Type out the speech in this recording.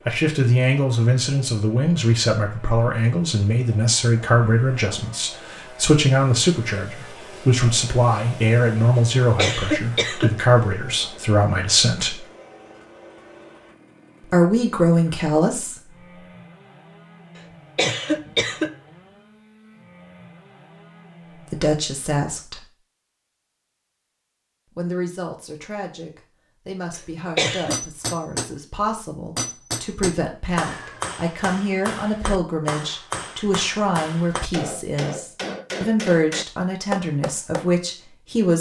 I shifted the angles of incidence of the wings, reset my propeller angles, and made the necessary carburetor adjustments, switching on the supercharger, which would supply air at normal zero height pressure to the carburetors throughout my descent. Are we growing callous? The Duchess asked. When the results are tragic, they must be hushed up as far as is possible to prevent panic. I come here on a pilgrimage to a shrine where peace is. Converged on a tenderness of which he was